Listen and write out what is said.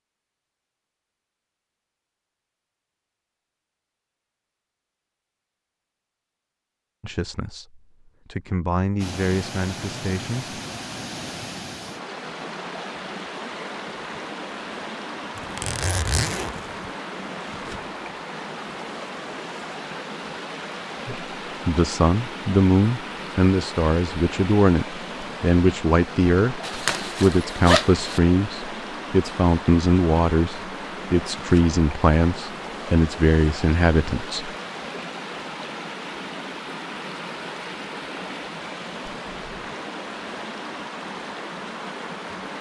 Consciousness to combine these various manifestations. The sun, the moon, and the stars which adorn it, and which light the earth with its countless streams, its fountains and waters, its trees and plants, and its various inhabitants.